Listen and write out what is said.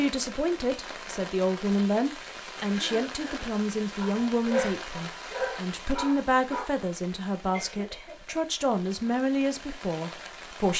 "Are you disappointed?" said the old woman then, and she emptied the plums into the young woman's apron, and putting the bag of feathers into her basket, trudged on as merrily as before, for